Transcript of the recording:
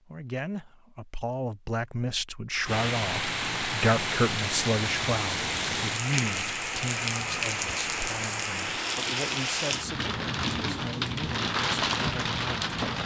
Or again, a pall of black mist would shroud all, a dark curtain of sluggish cloud, with meaning tinging its edges, playing again. But what we said simply was only meaning in its patterned light.